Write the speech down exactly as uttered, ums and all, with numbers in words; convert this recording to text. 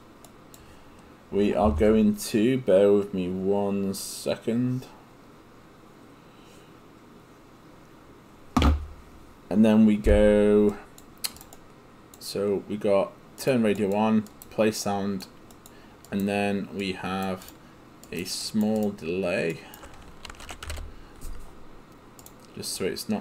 We are going to, bear with me one second. And then we go, so we got turn radio on, play sound, and then we have a small delay. Just so it's not